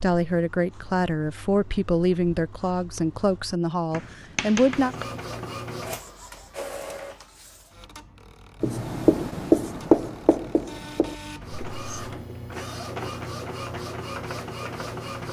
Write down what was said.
Dolly heard a great clatter of 4 people leaving their clogs and cloaks in the hall, and would not...